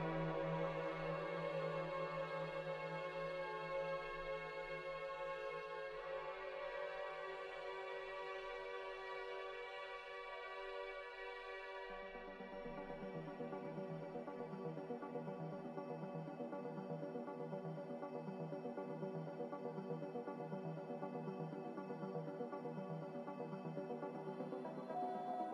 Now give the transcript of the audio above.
(no speech)